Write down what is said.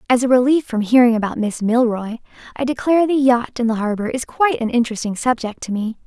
As a relief from hearing about Miss Milroy, I declare the yacht in the harbor is quite an interesting subject to me.